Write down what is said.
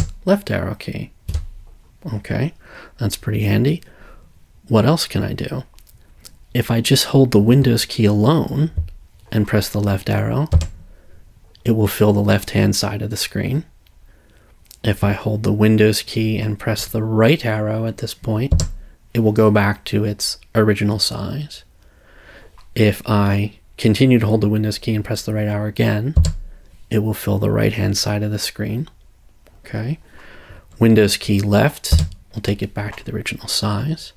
left arrow key. Okay, that's pretty handy. What else can I do? If I just hold the Windows key alone and press the left arrow, it will fill the left-hand side of the screen. If I hold the Windows key and press the right arrow at this point, it will go back to its original size. If I continue to hold the Windows key and press the right arrow again, it will fill the right-hand side of the screen. Okay. Windows key left will take it back to the original size.